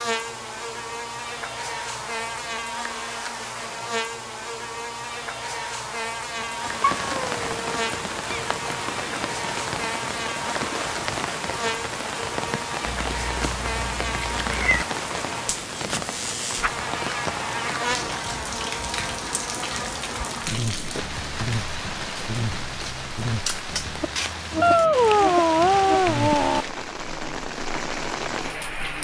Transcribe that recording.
(no speech)